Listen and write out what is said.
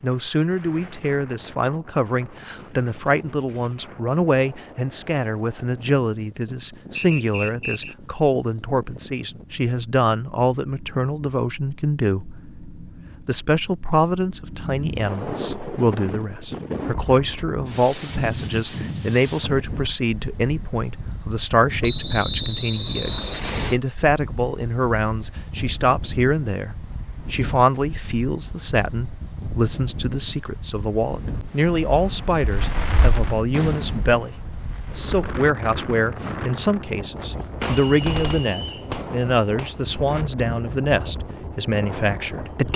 No sooner do we tear this final covering than the frightened little ones run away and scatter with an agility that is singular at this cold and torpid season. She has done all that maternal devotion can do. The special providence of tiny animals will do the rest. Her cloister of vaulted passages enables her to proceed to any point of the star-shaped pouch containing the eggs. Indefatigable in her rounds, she stops here and there. She fondly feels the satin, listens to the secrets of the wallet. Nearly all spiders have a voluminous belly, silk warehouse where, in some cases, the rigging of the net, in others, the swan's down of the nest is manufactured.